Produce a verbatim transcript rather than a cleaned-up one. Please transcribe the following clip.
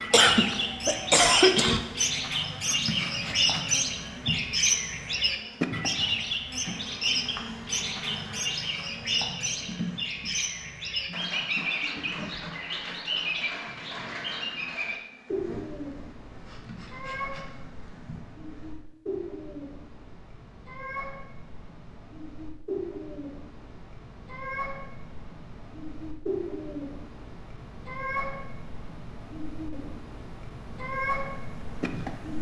(no speech)